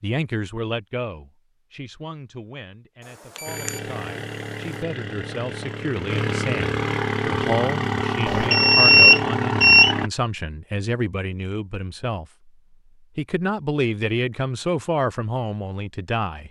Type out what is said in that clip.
The anchors were let go. She swung to wind, and at the fall of the tide, she bedded herself securely in the sand. Her hull, machinery, and cargo on consumption, as everybody knew but himself. He could not believe that he had come so far from home only to die.